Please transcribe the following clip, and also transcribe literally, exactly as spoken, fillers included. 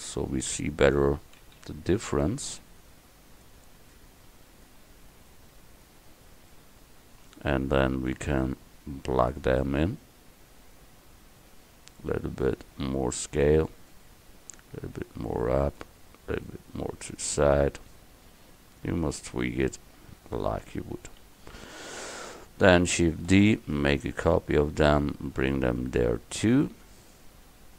so we see better the difference. And then we can plug them in. A little bit more scale, a little bit more up, a little bit more to the side. You must tweak it like you would. Then Shift D, make a copy of them, bring them there too.